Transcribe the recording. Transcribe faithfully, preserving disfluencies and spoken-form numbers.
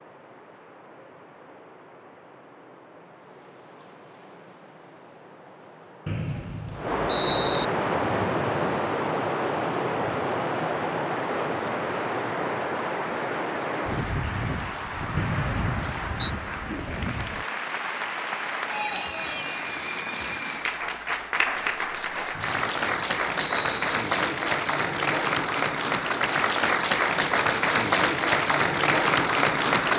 (no speech)